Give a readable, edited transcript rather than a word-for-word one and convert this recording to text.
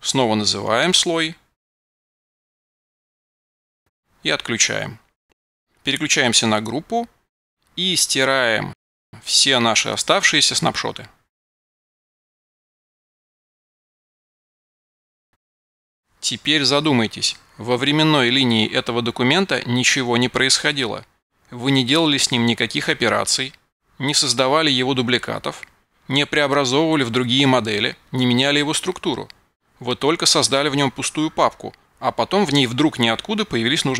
Снова называем слой и отключаем. Переключаемся на группу и стираем все наши оставшиеся снапшоты. Теперь задумайтесь, во временной линии этого документа ничего не происходило. Вы не делали с ним никаких операций, не создавали его дубликатов, не преобразовывали в другие модели, не меняли его структуру. Вы только создали в нем пустую папку, а потом в ней вдруг ниоткуда появились нужные